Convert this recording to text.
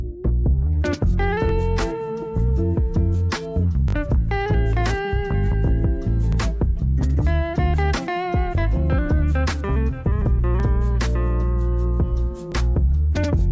(no speech)